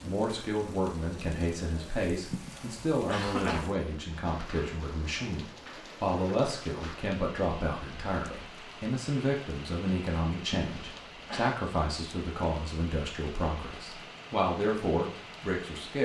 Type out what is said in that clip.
More skilled workmen can hasten his pace and still earn a living wage in competition with a machine, while the less skilled can but drop out entirely. Innocent victims of an economic change, sacrifices to the cause of industrial progress. While therefore bricks are scarce,